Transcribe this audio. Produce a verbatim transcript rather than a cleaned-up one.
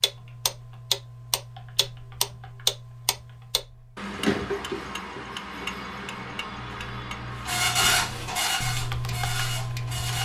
(no speech)